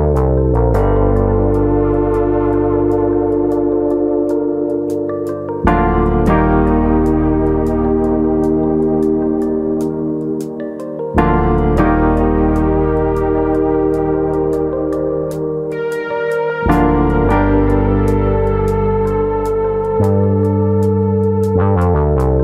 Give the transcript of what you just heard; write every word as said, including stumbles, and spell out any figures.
(no speech)